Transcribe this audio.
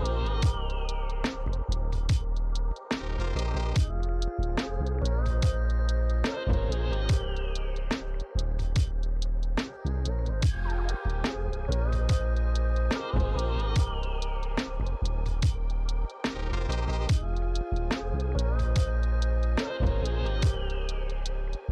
(no speech)